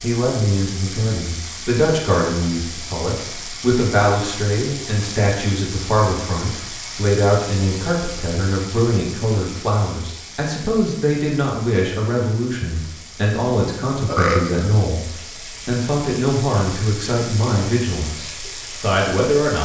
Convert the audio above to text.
He led me into the garden, the Dutch garden we call it, with a balustrade and statues at the farther front, laid out in a carpet pattern of brilliant colored flowers. I suppose they did not wish a revolution, and all its contemplatives at Knoll, and thought it no harm to excite my vigilance. Decide whether or not